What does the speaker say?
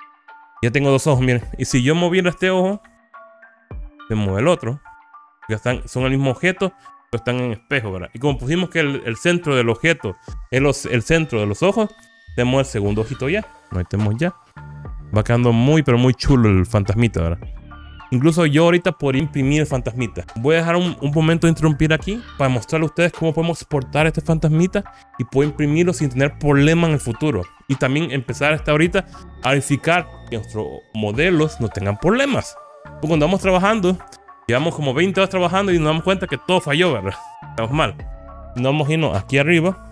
Ya tengo 2 ojos, miren. Y si yo moviera este ojo, se mueve el otro. Ya son el mismo objeto, pero están en espejo, ¿verdad? Y como pusimos que el centro del objeto es el centro de los ojos, tenemos el segundo ojito ya. Ahí tenemos ya. Va quedando muy, pero muy chulo el fantasmita, ¿verdad? Incluso yo ahorita podría imprimir el fantasmita. Voy a dejar un momento de interrumpir aquí para mostrarles a ustedes cómo podemos exportar este fantasmita y puedo imprimirlo sin tener problema en el futuro. Y también empezar hasta ahorita a verificar que nuestros modelos no tengan problemas. Porque cuando vamos trabajando, llevamos como 20 horas trabajando y nos damos cuenta que todo falló, ¿verdad? Estamos mal. Nos vamos a irnos aquí arriba